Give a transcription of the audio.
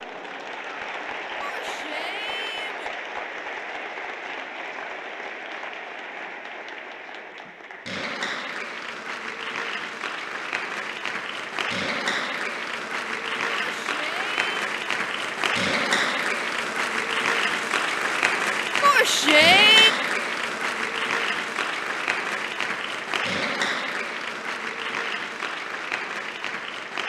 Shame!